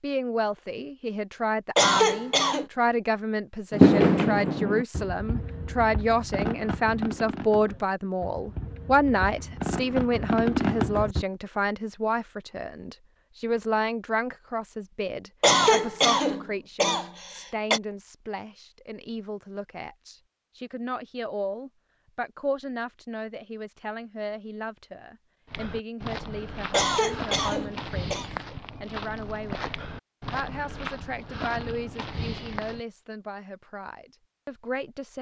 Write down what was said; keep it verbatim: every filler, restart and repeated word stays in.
being wealthy, he had tried the army, tried a government position, tried Jerusalem, tried yachting, and found himself bored by them all. One night, Stephen went home to his lodging to find his wife returned. She was lying drunk across his bed, a besotted creature, stained and splashed and evil to look at. She could not hear all, but caught enough to know that he was telling her he loved her, and begging her to leave her husband, her home and friends, and to run away with him. Harthouse was attracted by Louise's beauty no less than by her pride. Of great deception